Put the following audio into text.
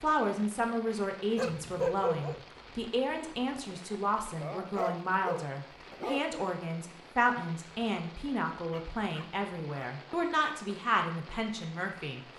Flowers and summer resort agents were blowing. The errand answers to Lawson were growing milder. Hand organs, fountains, and pinochle were playing everywhere. You were not to be had in the Pension Murphy.